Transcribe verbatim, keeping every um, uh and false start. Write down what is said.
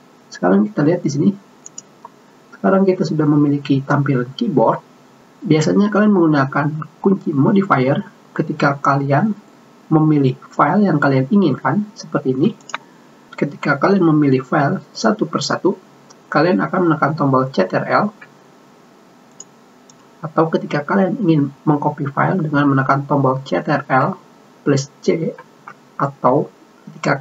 Sekarang kita lihat di sini. Sekarang kita sudah memiliki tampilan keyboard. Biasanya kalian menggunakan kunci modifier ketika kalian memilih file yang kalian inginkan, seperti ini. Ketika kalian memilih file satu persatu, kalian akan menekan tombol Ctrl. Atau ketika kalian ingin mengcopy file dengan menekan tombol Ctrl plus C, atau ketika